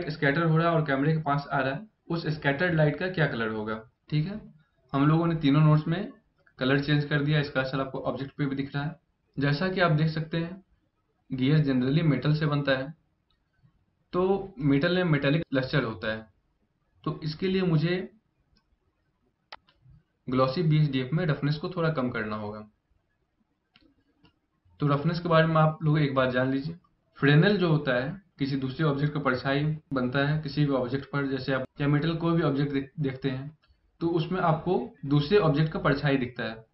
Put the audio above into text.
Scatter हो रहा है और कैमरे के पास आ रहा है, उस स्कैटर्ड लाइट का क्या कलर होगा। ठीक है, हम लोगों ने तीनों नोट्स में कलर चेंज कर दिया। इसका असर आपको ऑब्जेक्ट पे भी दिख रहा है। जैसा कि आप देख सकते हैं, गियर जनरली मेटल से बनता है, तो मेटल में मेटेलिक लस्टर होता है, तो इसके लिए मुझे ग्लॉसी BSDF में रफनेस को थोड़ा कम करना होगा। तो रफनेस के बारे में आप लोग एक बात जान लीजिए। फ्रेनल जो होता है, किसी दूसरे ऑब्जेक्ट का परछाई बनता है किसी भी ऑब्जेक्ट पर, जैसे आप या मेटल कोई भी ऑब्जेक्ट देखते हैं तो उसमें आपको दूसरे ऑब्जेक्ट का परछाई दिखता है।